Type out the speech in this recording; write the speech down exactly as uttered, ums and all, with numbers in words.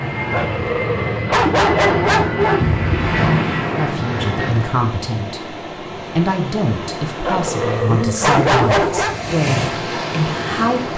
Refuge incompetent. And I don't, if possible, want to see what, where, and how